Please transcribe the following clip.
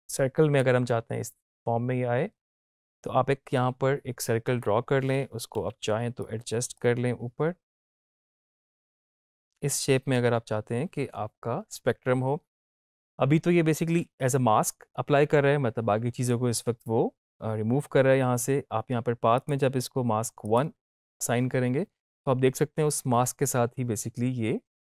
Circle में अगर हम चाहते हैं इस फॉर्म में ये आए तो आप एक यहाँ पर एक सर्कल ड्रॉ कर लें, उसको आप चाहें तो एडजस्ट कर लें ऊपर। इस शेप में अगर आप चाहते हैं कि आपका स्पेक्ट्रम हो। अभी तो ये basically as a mask apply कर रहा है, मतलब बाकी चीज़ों को इस वक्त वो रिमूव कर रहा है यहाँ से। आप यहाँ पर पाथ में जब इसको मास्क 1 साइन करेंगे तो आप देख सकते हैं उस मास्क के साथ ही बेसिकली ये